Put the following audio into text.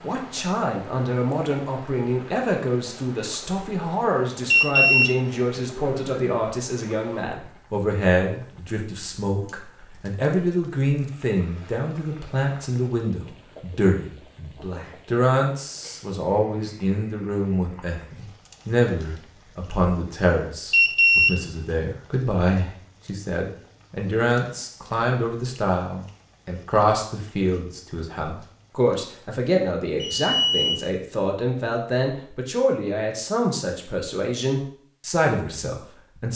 What child under a modern upbringing ever goes through the stuffy horrors described in James Joyce's Portrait of the Artist as a young man? Overhead, a drift of smoke, and every little green thing, down to the plants in the window, dirty and black. Durrance was always in the room with Ethne, never upon the terrace with Mrs. Adair. "Goodbye," she said, and Durrance climbed over the stile and crossed the fields to his house. Of course, I forget now the exact things I thought and felt then, but surely I had some such persuasion. Sight of herself,